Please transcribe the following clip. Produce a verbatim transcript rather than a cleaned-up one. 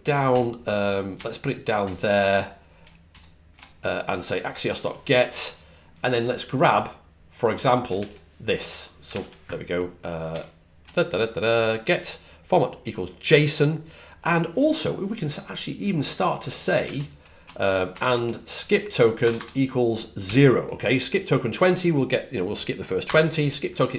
down, um, let's put it down there uh, and say axios.get, and then let's grab, for example, this. So there we go, uh, da, da, da, da, da, get format equals JSON. And also we can actually even start to say, um, and skip token equals zero. Okay, skip token twenty, we'll get, you know, we'll skip the first twenty, skip token